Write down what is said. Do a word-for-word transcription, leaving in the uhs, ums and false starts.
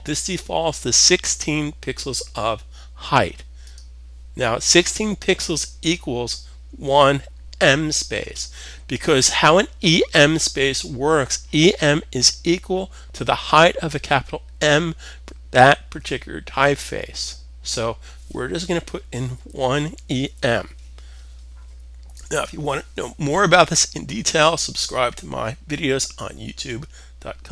this defaults to sixteen pixels of height. Now sixteen pixels equals one em space, because how an em space works, em is equal to the height of a capital M for that particular typeface. So we're just going to put in one em. Now if you want to know more about this in detail, subscribe to my videos on YouTube dot com.